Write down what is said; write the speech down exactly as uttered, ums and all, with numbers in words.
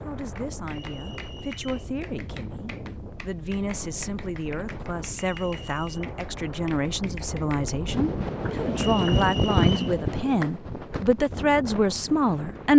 How does this idea fit your theory, Kimmy? That Venus is simply the Earth plus several thousand extra generations of civilization? I've drawn black lines with a pen, but the threads were smaller and